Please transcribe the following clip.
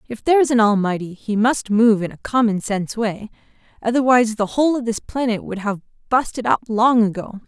If there's an Almighty, he must move in a common-sense way. Otherwise, the whole of this planet would have busted up long ago.